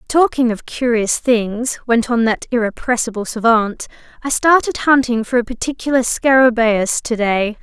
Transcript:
Talking of curious things, went on that irrepressible savant, I started hunting for a particular Scarabaeus today.